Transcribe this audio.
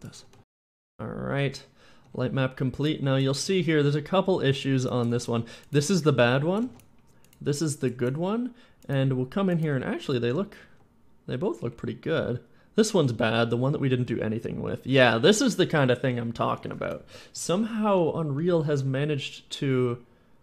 this. All right, light map complete. Now you'll see here, there's a couple issues on this one. This is the bad one. This is the good one. And we'll come in here and actually they both look pretty good. This one's bad, the one that we didn't do anything with. Yeah, this is the kind of thing I'm talking about. Somehow Unreal has managed to